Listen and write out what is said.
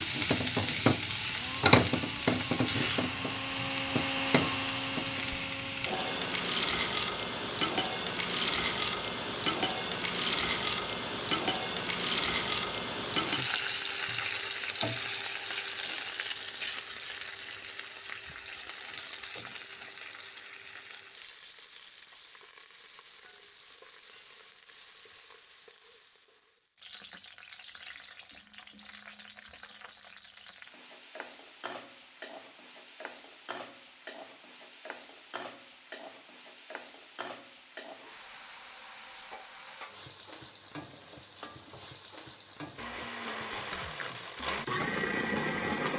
(no speech)